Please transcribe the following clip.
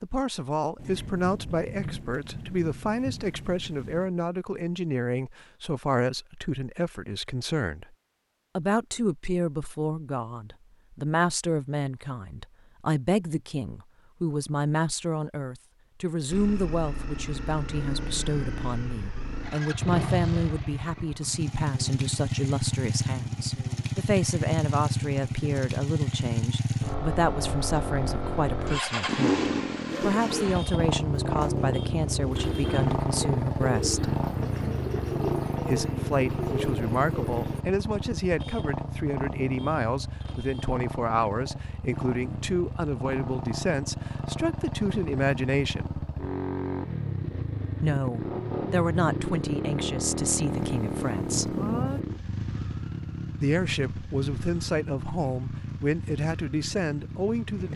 The Parseval is pronounced by experts to be the finest expression of aeronautical engineering so far as Teuton effort is concerned. About to appear before God, the master of mankind, I beg the king, who was my master on earth, to resume the wealth which his bounty has bestowed upon me, and which my family would be happy to see pass into such illustrious hands. The face of Anne of Austria appeared a little changed, but that was from sufferings of quite a personal character. Perhaps the alteration was caused by the cancer which had begun to consume her breast. His flight, which was remarkable, inasmuch as he had covered 380 miles within 24 hours, including 2 unavoidable descents, struck the Teuton imagination. No, there were not 20 anxious to see the King of France. What? The airship was within sight of home when it had to descend owing to the